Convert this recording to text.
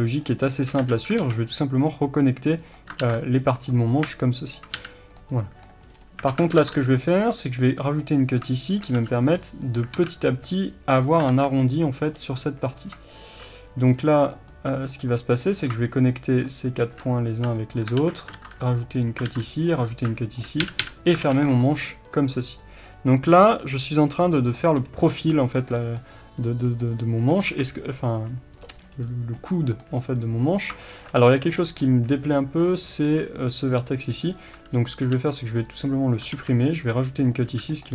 La logique est assez simple à suivre, je vais tout simplement reconnecter les parties de mon manche comme ceci. Voilà. Par contre là ce que je vais faire, c'est que je vais rajouter une cut ici qui va me permettre de petit à petit avoir un arrondi en fait sur cette partie. Donc là, ce qui va se passer, c'est que je vais connecter ces 4 points les uns avec les autres, rajouter une cut ici, rajouter une cut ici, et fermer mon manche comme ceci. Donc là, je suis en train de faire le profil en fait de mon manche, enfin le coude en fait de mon manche. Alors il y a quelque chose qui me déplaît un peu, c'est ce vertex ici. Donc ce que je vais faire, c'est que je vais tout simplement le supprimer, je vais rajouter une cut ici, ce qui